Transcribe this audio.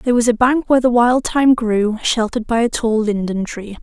There was a bank where the wild thyme grew, sheltered by a tall linden tree.